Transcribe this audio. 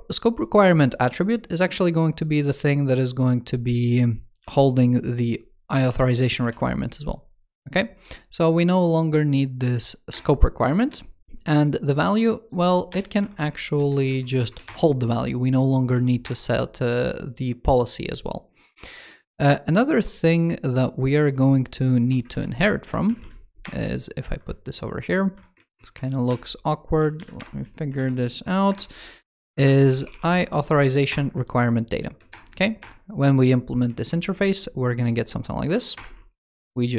The scope requirement attribute is actually going to be the thing that is going to be holding the authorization requirement as well. Okay, so we no longer need this scope requirement, and the value, well, it can actually just hold the value. We no longer need to set the policy as well. Another thing that we are going to need to inherit from is, if I put this over here, this kind of looks awkward, let me figure this out, is authorization requirement data. Okay, when we implement this interface, we're going to get something like this. We